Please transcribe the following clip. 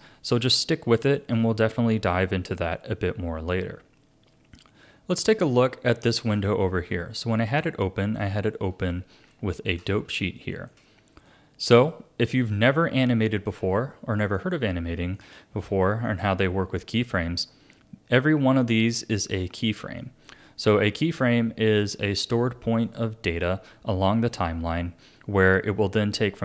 So just stick with it, and we'll definitely dive into that a bit more later. Let's take a look at this window over here. So when I had it open with a dope sheet here. So if you've never animated before or never heard of animating before and how they work with keyframes, every one of these is a keyframe. So a keyframe is a stored point of data along the timeline where it will then take from